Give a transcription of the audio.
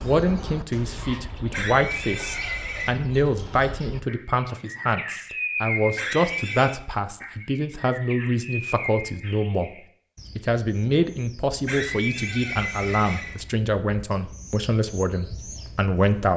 Warden came to his feet with white face and nails biting into the palms of his hands. I was just to that pass I didn't have no reasoning faculties no more. It has been made impossible for you to give an alarm, the stranger went on, motionless Warden, and went out.